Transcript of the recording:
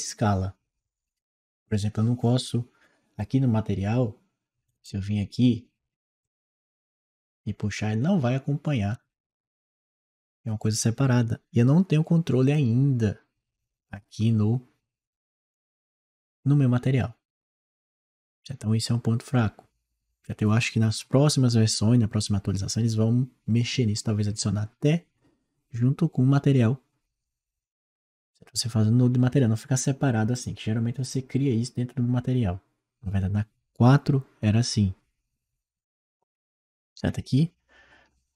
escala. Por exemplo, eu não posso, aqui no material, se eu vim aqui e puxar, ele não vai acompanhar. É uma coisa separada. E eu não tenho controle ainda aqui no meu material. Então isso é um ponto fraco. Eu acho que nas próximas versões, na próxima atualização, eles vão mexer nisso, talvez adicionar até junto com o material. Você faz um node de material, não ficar separado assim, que geralmente você cria isso dentro do material. Na verdade, na 4 era assim. Certo? Aqui,